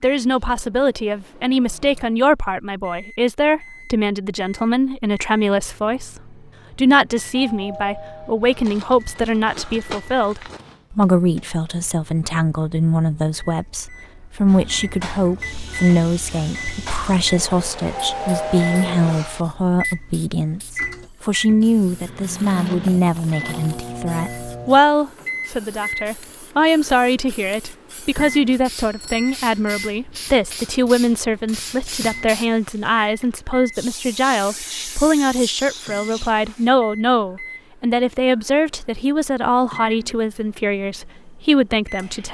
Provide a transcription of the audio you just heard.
There is no possibility of any mistake on your part, my boy, is there? Demanded the gentleman in a tremulous voice. Do not deceive me by awakening hopes that are not to be fulfilled. Marguerite felt herself entangled in one of those webs, from which she could hope for no escape. The precious hostage was being held for her obedience, for she knew that this man would never make an empty threat. Well, said the doctor, I am sorry to hear it, because you do that sort of thing admirably. This, the two women servants lifted up their hands and eyes and supposed that Mr. Giles, pulling out his shirt frill, replied, No, no, and that if they observed that he was at all haughty to his inferiors, he would thank them to